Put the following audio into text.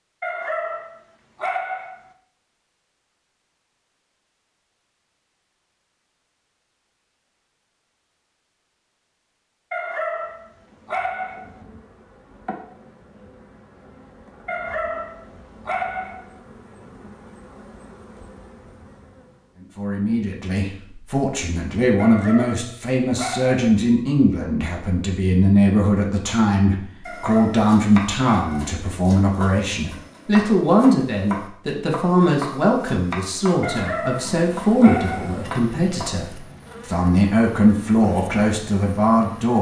For immediately. Fortunately, one of the most famous surgeons in England happened to be in the neighbourhood at the time, called down from town to perform an operation. Little wonder then that the farmers welcomed the slaughter of so formidable a competitor. On the oaken floor close to the barred door